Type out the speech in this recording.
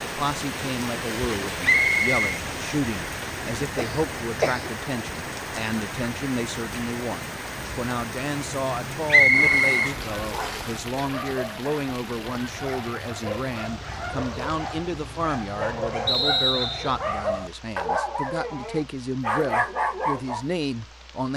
Posse came like a whirlwind, yelling, shooting, as if they hoped to attract attention, and attention they certainly won. For now Dan saw a tall, middle-aged fellow, his long beard blowing over one shoulder as he ran, come down into the farmyard with a double-barreled shotgun in his hands. Forgotten to take his umbrella with his name